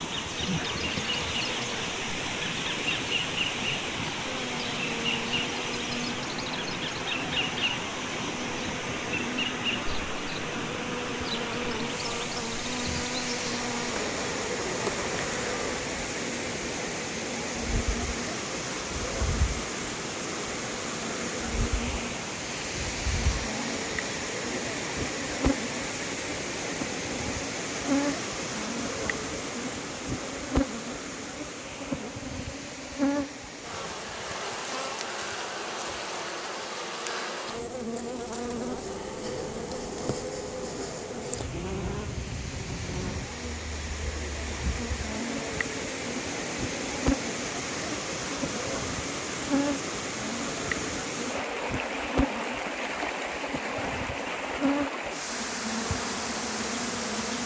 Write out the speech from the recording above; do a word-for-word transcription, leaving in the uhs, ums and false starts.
(no speech)